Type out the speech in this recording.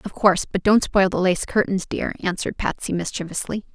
"Of course, but don't spoil the lace curtains, dear," answered Patsy mischievously.